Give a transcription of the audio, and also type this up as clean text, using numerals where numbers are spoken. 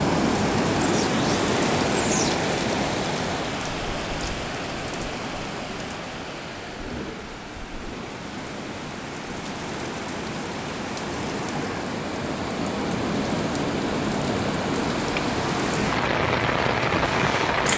(no speech)